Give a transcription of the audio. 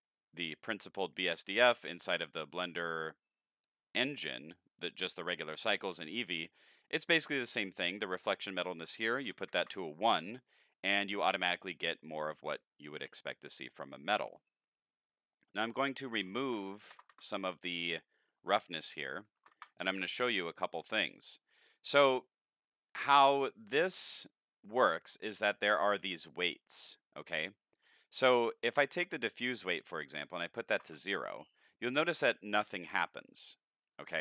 the principled BSDF inside of the Blender engine, just the regular cycles and Eevee, it's basically the same thing. The reflection metalness here, you put that to a 1, and you automatically get more of what you would expect to see from a metal. Now I'm going to remove some of the roughness here, and I'm going to show you a couple things. So how this works is that there are these weights, okay? So if I take the diffuse weight, for example, and I put that to 0, you'll notice that nothing happens, okay?